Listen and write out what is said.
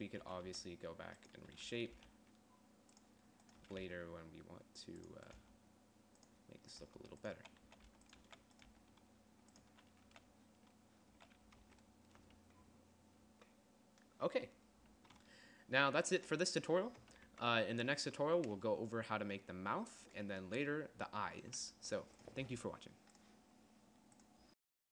we could obviously go back and reshape later when we want to make this look a little better. Okay, now that's it for this tutorial. In the next tutorial, we'll go over how to make the mouth and then later the eyes. So thank you for watching.